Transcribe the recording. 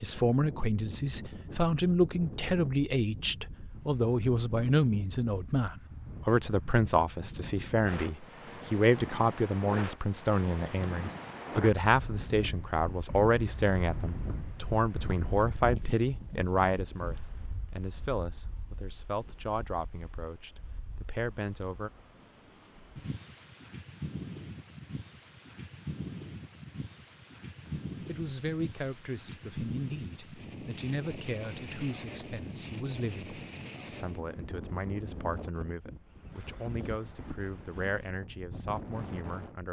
His former acquaintances found him looking terribly aged, although he was by no means an old man. Over to the Prince office to see Ferrenby, he waved a copy of the morning's Princetonian at Amory. A good half of the station crowd was already staring at them, torn between horrified pity and riotous mirth. And as Phyllis, with her svelte jaw-dropping, approached, the pair bent over. It was very characteristic of him indeed, that he never cared at whose expense he was living. Assemble it into its minutest parts and remove it, which only goes to prove the rare energy of sophomore humor under